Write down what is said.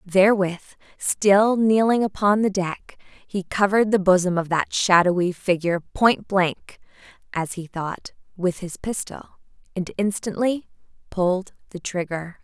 Therewith, still kneeling upon the deck, he covered the bosom of that shadowy figure point-blank, as he thought, with his pistol, and instantly pulled the trigger.